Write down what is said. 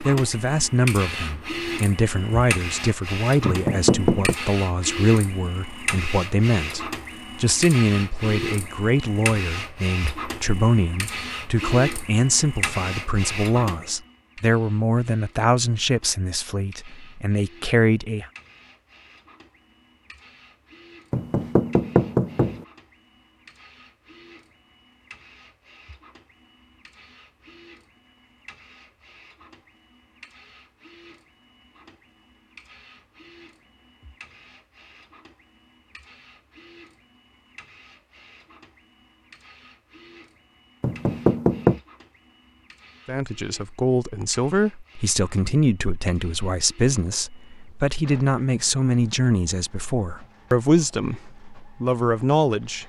There was a vast number of them, and different writers differed widely as to what the laws really were and what they meant. Justinian employed a great lawyer named Tribonian to collect and simplify the principal laws. There were more than 1,000 ships in this fleet, and they carried a advantages of gold and silver. He still continued to attend to his wife's business, but he did not make so many journeys as before. Of wisdom, lover of knowledge,